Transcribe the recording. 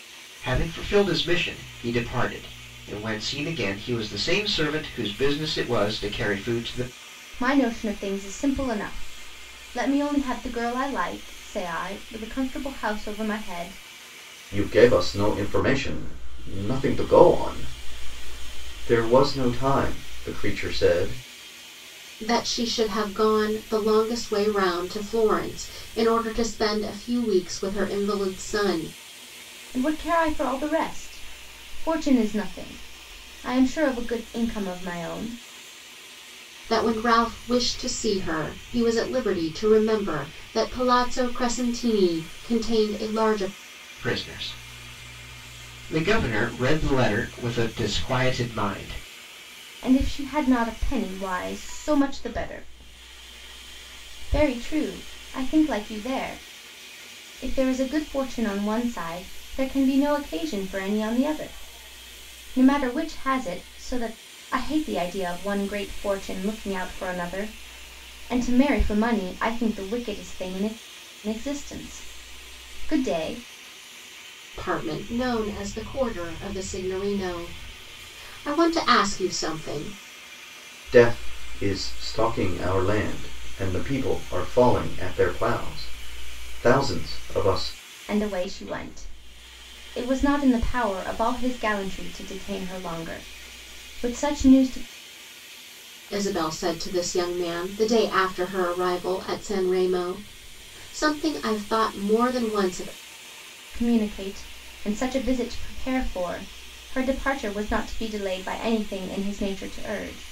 Having fulfilled his mission, he departed, and when seen again he was the same servant whose business it was to carry food to the... My notion of things is simple enough. Let me only have the girl I like, say I, with a comfortable house over my head. You gave us no information, nothing to go on. There was no time, the creature said. That she should have gone the longest way round to Florence in order to spend a few weeks with her invalid son. And what care I for all the rest? Fortune is nothing. I am sure of a good income of my own. That when Ralph wished to see her, he was at liberty to remember that Palazzo Crescentini contained a large prisoners. The governor read the letter with a disquieted mind. And if she had not a penny, why, so much the better. Very true. I think like you there. If there is a good fortune on one side, there can be no occasion for any on the other. No matter which has it, so that I hate the idea of one great fortune looking out for another. And to marry for money, I think the wickedest thing in existence. Good day. Apartment known as the quarter of the Signorino. I want to ask you something. Death is stalking our land, and the people are falling at their plows. Thousands of us. And away she went. It was not in the power of all his gallantry to detain her longer. With such news to... Isabel said to this young man the day after her arrival at San Remo. Something I've thought more than once of. Communicate, and such a visit to prepare for. Her departure was not to be delayed by anything in his nature to urge.